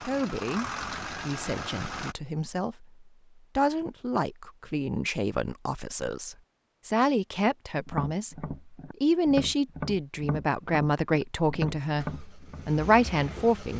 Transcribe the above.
"Toby," he said gently to himself, "doesn't like clean-shaven officers." Sally kept her promise, even if she did dream about Grandmother Great talking to her, and the right hand forefinger